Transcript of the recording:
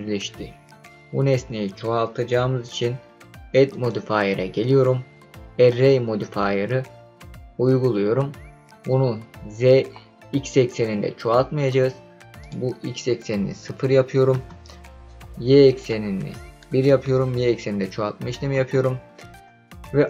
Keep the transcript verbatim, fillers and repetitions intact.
gerçekleşti. Bu nesneyi çoğaltacağımız için add modifier'e geliyorum. Array modifier'ı uyguluyorum. Bunu z x ekseninde çoğaltmayacağız. Bu x eksenini sıfır yapıyorum. Y eksenini bir yapıyorum. Y ekseninde çoğaltma işlemi yapıyorum. Ve